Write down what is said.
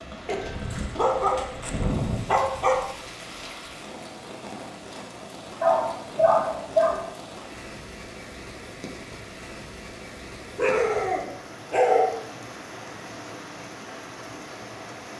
(no speech)